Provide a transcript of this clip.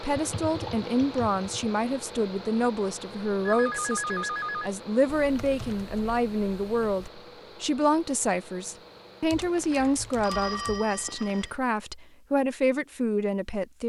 Pedestaled and in bronze, she might have stood with the noblest of her heroic sisters, as liver and bacon enlivening the world. She belonged to Cypher's. The painter was a young scrub out of the West named Kraft, who had a favorite food and a pet theory.